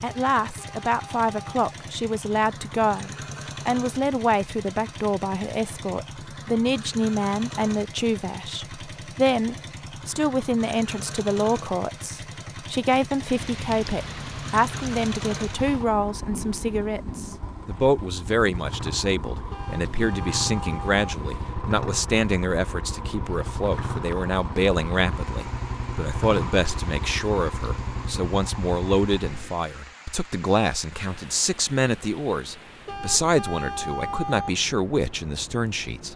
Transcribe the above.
At last, about 5 o'clock, she was allowed to go, and was led away through the back door by her escort, the Nizhny man and the Chuvash. Then, still within the entrance to the law courts, she gave them 50 kopek, asking them to get her 2 rolls and some cigarettes. The boat was very much disabled and appeared to be sinking gradually, notwithstanding their efforts to keep her afloat, for they were now bailing rapidly. But I thought it best to make sure of her, so once more loaded and fired. I took the glass and counted 6 men at the oars, besides 1 or 2, I could not be sure which, in the stern sheets.